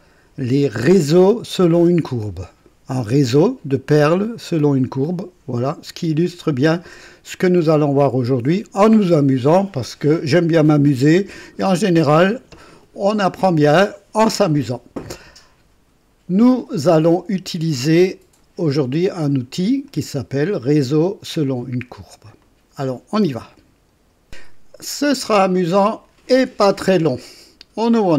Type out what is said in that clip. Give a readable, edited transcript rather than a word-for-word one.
les réseaux selon une courbe. Un réseau de perles selon une courbe. Voilà, ce qui illustre bien ce que nous allons voir aujourd'hui en nous amusant, parce que j'aime bien m'amuser et en général, on apprend bien en s'amusant. Nous allons utiliser aujourd'hui un outil qui s'appelle réseau selon une courbe. Alors, on y va. Ce sera amusant et pas très long. On ouvre